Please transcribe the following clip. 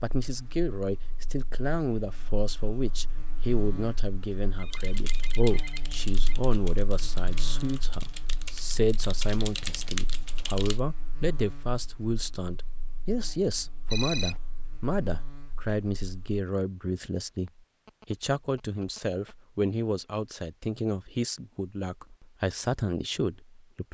But Mrs. Gilroy still clung with a force for which he would not have given her credit. "Oh, she's on whatever side suits her," said Sir Simon testily. "However, let the first will stand." Yes, for murder." "Murder!" cried Mrs. Gilroy breathlessly. He chuckled to himself when he was outside thinking of his good luck. "I certainly should," replied